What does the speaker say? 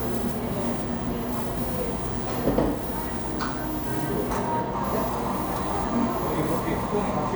(no speech)